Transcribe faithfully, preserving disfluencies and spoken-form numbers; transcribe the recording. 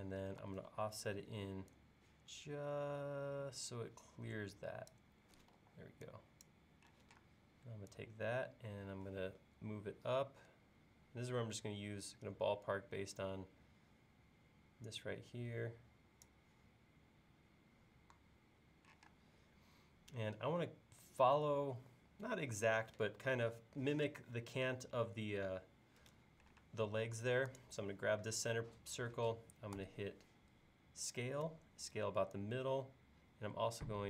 And then I'm gonna offset it in just so it clears that. There we go. I'm gonna take that and I'm gonna move it up. This is where I'm just gonna use, I'm gonna ballpark based on this right here. And I wanna follow, not exact, but kind of mimic the cant of the uh, the legs there. So I'm gonna grab this center circle, I'm gonna hit scale, scale about the middle, and I'm also going